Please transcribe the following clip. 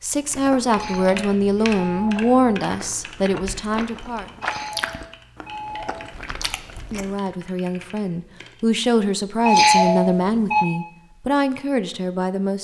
6 hours afterwards, when the alarm warned us that it was time to part, she arrived with her young friend, who showed her surprise at seeing another man with me, but I encouraged her by the most